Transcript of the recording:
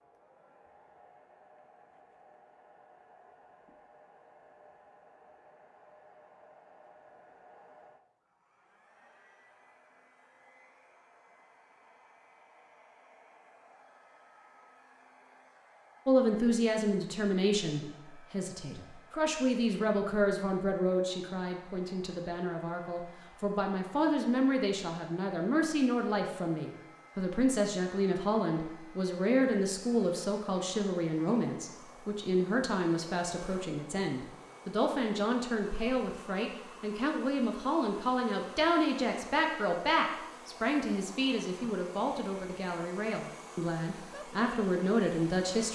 Full of enthusiasm and determination, hesitated. "Crush we these rebel curs von Brederode," she cried, pointing to the banner of Arkle, "for by my father's memory they shall have neither mercy nor life from me." For the Princess Jacqueline of Holland was reared in the school of so-called chivalry and romance, which in her time was fast approaching its end. The Dauphin John turned pale with fright, and Count William of Holland, calling out, "Down, Ajax! Back, girl, back!" sprang to his feet as if he would have vaulted over the gallery rail. Vlad, afterward noted in Dutch history,